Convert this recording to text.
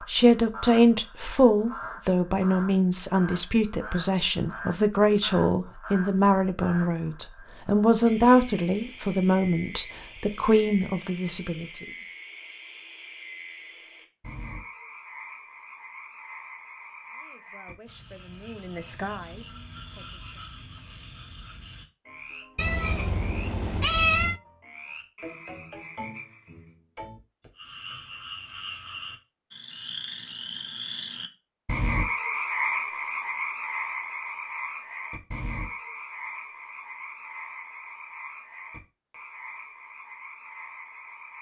She had obtained full, though by no means undisputed, possession of the great hall in the Marylebone Road, and was undoubtedly, for the moment, the queen of the Disabilities. May as well wish for the moon in the sky, said the sky.